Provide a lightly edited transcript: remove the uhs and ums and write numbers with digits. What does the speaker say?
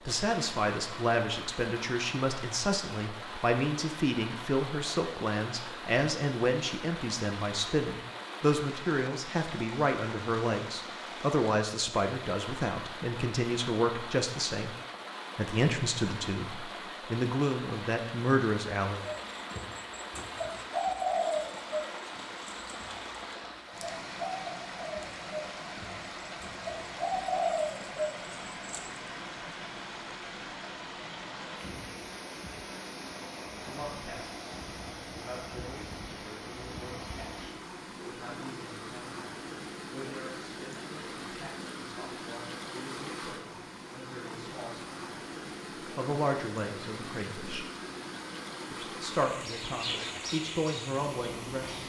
To satisfy this lavish expenditure, she must incessantly, by means of feeding, fill her silk glands as and when she empties them by spinning. Those materials have to be right under her legs. Otherwise the spider does without and continues her work just the same. At the entrance to the tube, in the gloom of that murderous alley, of the larger legs of the crayfish, start from the top, each going her own way in direction.